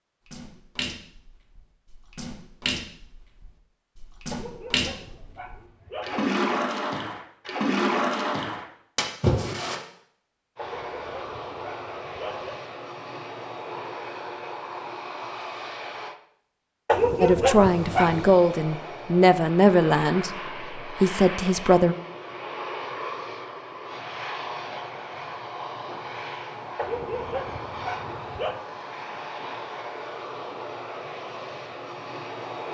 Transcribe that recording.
Instead of trying to find gold in Never Never Land, he said to his brother,